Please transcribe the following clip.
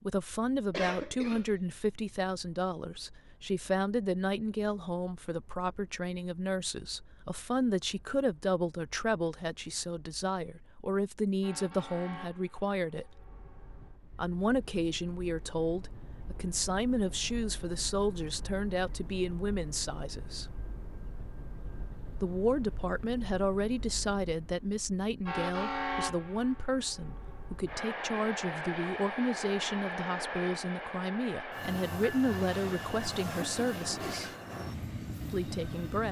With a fund of about $250,000, she founded the Nightingale Home for the Proper Training of Nurses, a fund that she could have doubled or trebled had she so desired, or if the needs of the home had required it. On one occasion, we are told, a consignment of shoes for the soldiers turned out to be in women's sizes. The War Department had already decided that Miss Nightingale was the one person who could take charge of the reorganization of the hospitals in the Crimea, and had written a letter requesting her services. Taking breath.